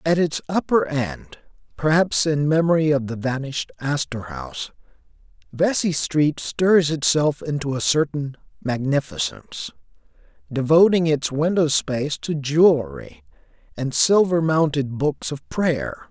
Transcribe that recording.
At its upper end, perhaps in memory of the vanished Astor House, Vesey Street stirs itself into a certain magnificence, devoting its window space to jewelry and silver-mounted books of prayer.